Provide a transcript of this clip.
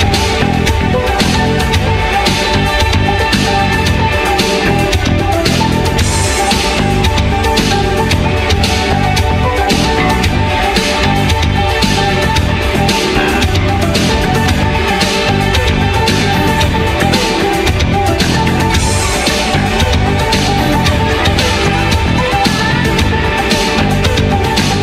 (no speech)